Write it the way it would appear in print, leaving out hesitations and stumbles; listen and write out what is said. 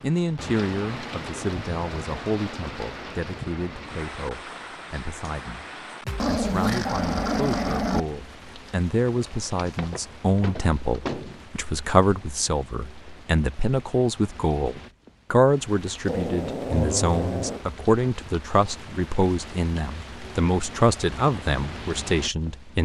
In the interior of the citadel was a holy temple dedicated to Plato and Poseidon, and surrounded by an enclosure of gold. And there was Poseidon's own temple, which was covered with silver, and the pinnacles with gold. Guards were distributed in the zones according to the trust reposed in them. The most trusted of them were stationed in